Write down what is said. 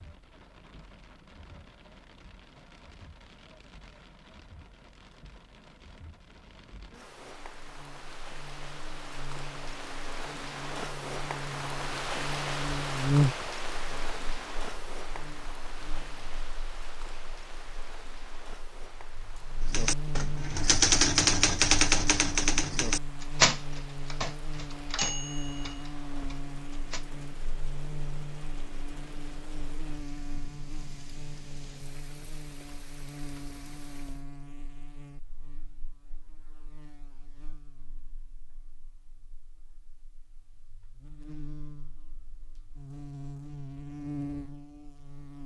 (no speech)